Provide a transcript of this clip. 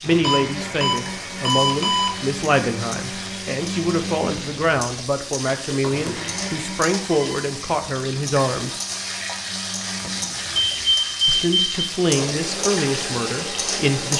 Many ladies fainted, among them Miss Liebenheim, and she would have fallen to the ground but for Maximilian, who sprang forward and caught her in his arms. Destined to fling this earliest murder into the